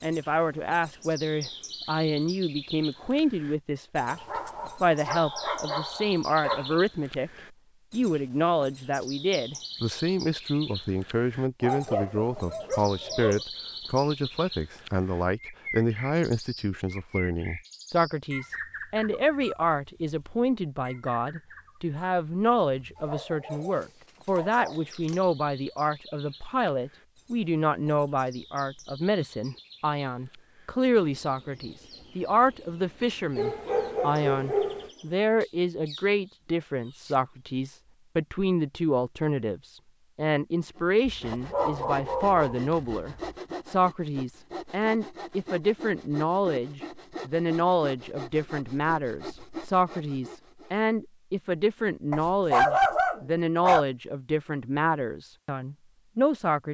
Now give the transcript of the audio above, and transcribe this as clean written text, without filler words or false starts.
and if I were to ask whether I and you became acquainted with this fact by the help of the same art of arithmetic, you would acknowledge that we did. The same is true of the encouragement given to the growth of college spirit, college athletics, and the like in the higher institutions of learning. Socrates, and every art is appointed by God to have knowledge of a certain work. For that which we know by the art of the pilot, we do not know by the art of medicine. Ion. Clearly, Socrates. The art of the fisherman. Ion. There is a great difference, Socrates, between the two alternatives, and inspiration is by far the nobler. Socrates. And if a different knowledge, then a knowledge of different matters. Socrates. And if a different knowledge, then a knowledge of different matters. No, Socrates.